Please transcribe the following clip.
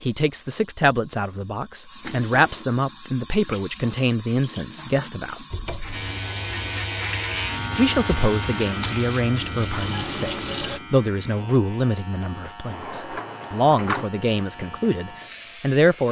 He takes the 6 tablets out of the box and wraps them up in the paper which contained the incense guessed about. We shall suppose the game to be arranged for a party of 6, though there is no rule limiting the number of players. Long before the game is concluded, and therefore